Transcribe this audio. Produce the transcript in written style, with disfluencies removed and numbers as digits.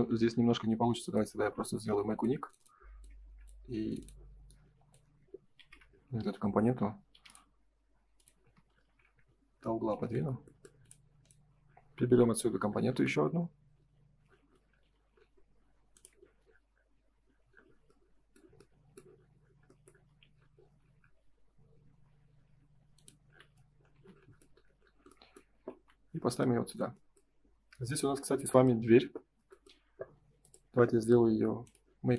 Здесь немножко не получится. Давайте тогда я просто сделаю make unique. И эту компоненту до угла подвину. Приберем отсюда компоненту еще одну. И поставим ее вот сюда. Здесь у нас, кстати, с вами дверь. Давайте я сделаю ее make